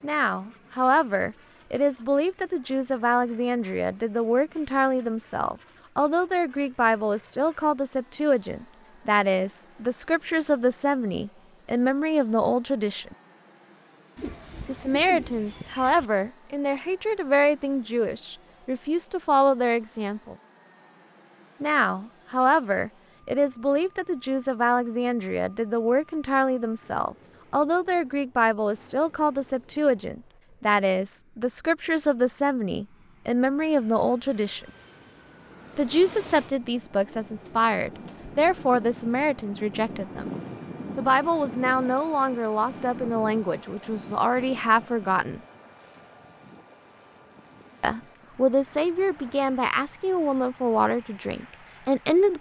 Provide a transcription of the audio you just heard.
Now, however, it is believed that the Jews of Alexandria did the work entirely themselves. Although their Greek Bible is still called the Septuagint, that is, the Scriptures of the 70, in memory of the old tradition. The Samaritans, however, in their hatred of everything Jewish, refused to follow their example. Now, however, it is believed that the Jews of Alexandria did the work entirely themselves. Although their Greek Bible is still called the Septuagint, that is, the Scriptures of the 70, in memory of the old tradition. The Jews accepted these books as inspired, therefore the Samaritans rejected them. The Bible was now no longer locked up in a language which was already half forgotten. Well, the Savior began by asking a woman for water to drink, and ended